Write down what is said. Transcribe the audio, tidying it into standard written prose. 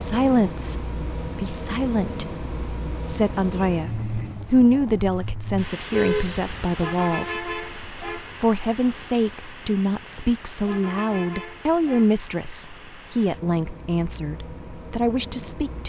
"Silence! Be silent," said Andrea, who knew the delicate sense of hearing possessed by the walls. "For heaven's sake, do not speak so loud." "Tell your mistress," he at length answered, "that I wish to speak